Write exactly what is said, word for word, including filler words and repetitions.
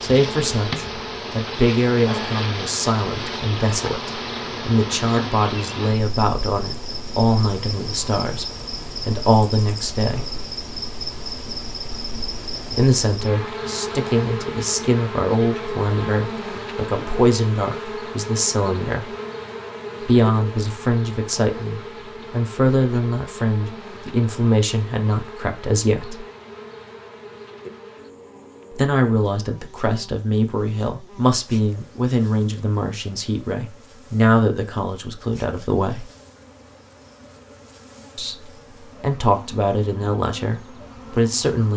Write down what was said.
Save for such, that big area of ground was silent and desolate, and the charred bodies lay about on it all night under the stars, and all the next day. In the center, sticking into the skin of our old planet Earth like a poison dart, was the cylinder. Beyond was a fringe of excitement, and further than that fringe, the inflammation had not crept as yet. Then I realized that the crest of Maybury Hill must be within range of the Martian's heat ray, now that the college was cleared out of the way. And talked about it in their leisure, but it certainly